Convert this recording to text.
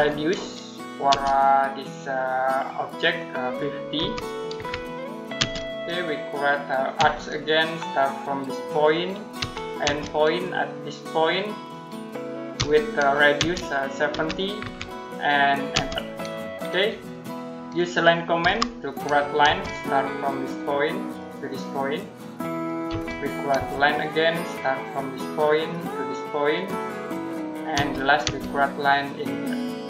I've used for this object 50. Okay, we create arcs again, start from this point, end point at this point with radius 70 and enter. Okay, use a line command to create line, start from this point to this point. We create line again, start from this point to this point, and last we create line in here.